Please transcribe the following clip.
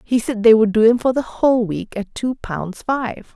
He said they would do them for the whole week at £2.05.